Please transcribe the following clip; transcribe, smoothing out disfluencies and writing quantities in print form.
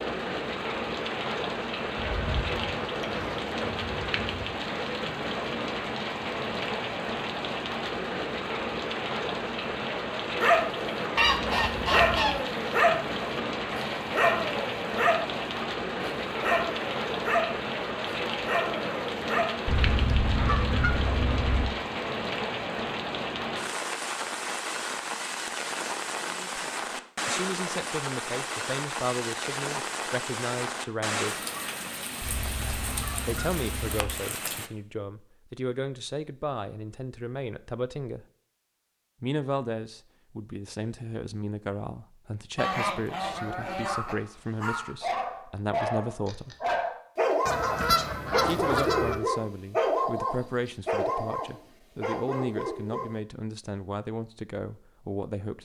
As soon as he set foot on the place, the famous barber was signalled, recognised, surrounded. They tell me, Fragoso, continued Joam, that you are going to say goodbye and intend to remain at Tabatinga. Mina Valdez would be the same to her as Mina Garral, and to check her spirits she would have to be separated from her mistress, and that was never thought of. Quito was occupied with Cyberly, with the preparations for the departure, though the old negress could not be made to understand why they wanted to go, or what they hoped